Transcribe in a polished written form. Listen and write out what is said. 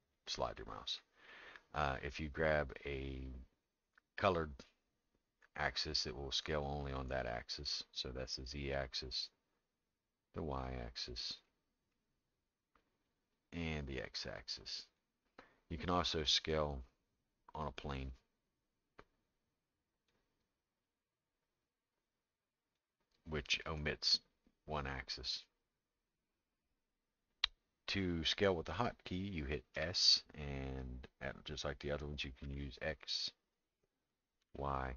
slide your mouse. If you grab a colored axis, it will scale only on that axis. So that's the Z-axis, the Y-axis, and the X-axis. You can also scale on a plane. Which omits one axis. To scale with the hotkey, you hit S, and just like the other ones, you can use X, Y,